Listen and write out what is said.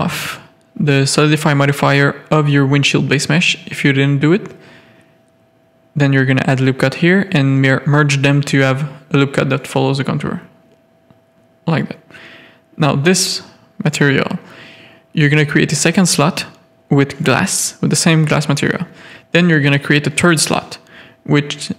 off the solidify modifier of your windshield base mesh. If you didn't do it, then you're going to add loop cut here and merge them to have a loop cut that follows the contour. Like that. Now this material, you're going to create a second slot with glass, with the same glass material. Then you're going to create a third slot, which